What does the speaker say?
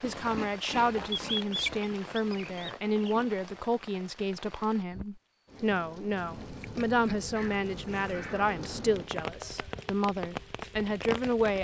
His comrades shouted to see him standing firmly there, and in wonder the Colchians gazed upon him. "No, no, Madame has so managed matters that I am still jealous," the mother, and had driven away